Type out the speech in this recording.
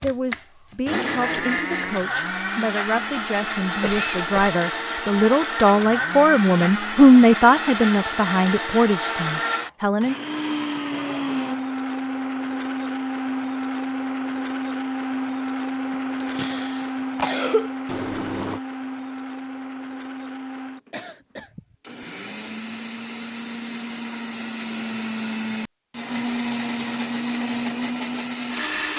There was being helped into the coach by the roughly dressed and beastly driver, the little doll-like foreign woman whom they thought had been left behind at Portagetown. Helen and